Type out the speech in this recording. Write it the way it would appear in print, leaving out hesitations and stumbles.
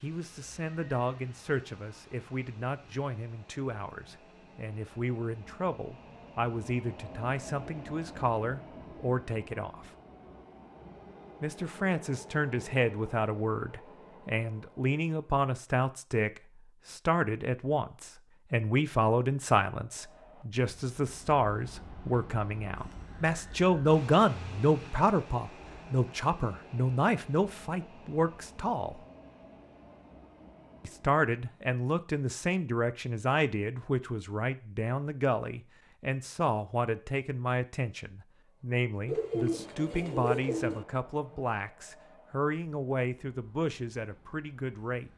He was to send the dog in search of us if we did not join him in 2 hours, and if we were in trouble, I was either to tie something to his collar or take it off. Mr. Francis turned his head without a word, and, leaning upon a stout stick, started at once, and we followed in silence, just as the stars were coming out. Mass Joe, no gun, no powder pop, no chopper, no knife, no fight works tall. He started and looked in the same direction as I did, which was right down the gully, and saw what had taken my attention, namely, the stooping bodies of a couple of blacks hurrying away through the bushes at a pretty good rate.